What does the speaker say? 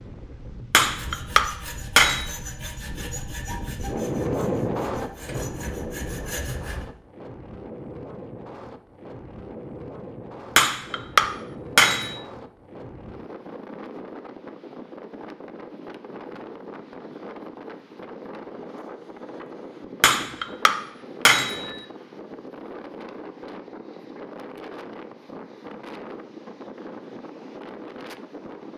(no speech)